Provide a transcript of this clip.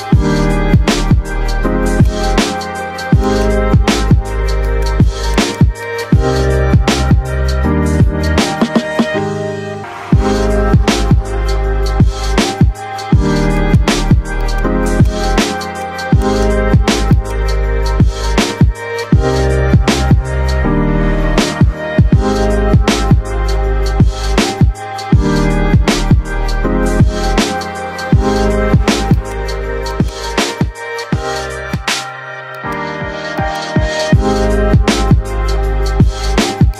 (no speech)